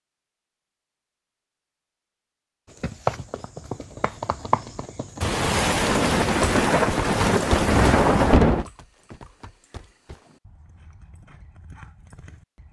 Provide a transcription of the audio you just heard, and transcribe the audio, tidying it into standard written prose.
(no speech)